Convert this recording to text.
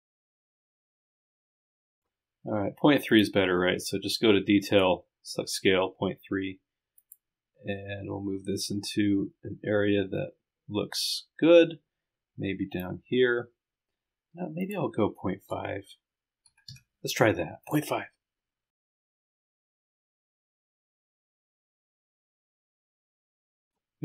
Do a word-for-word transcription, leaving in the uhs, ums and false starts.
All right, zero point three is better, right? So just go to detail, select scale, zero point three, and we'll move this into an area that looks good. Maybe down here. No, maybe I'll go zero point five. Let's try that, zero point five.